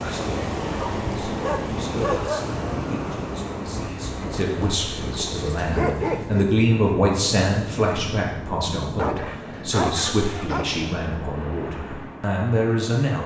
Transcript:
Whispers to the land, and the gleam of white sand flashed back past our boat, so swiftly she ran upon the water. And there is a now